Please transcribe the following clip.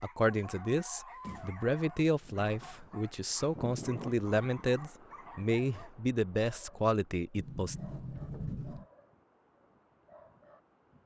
According to this, the brevity of life, which is so constantly lamented, may be the best quality it possesses.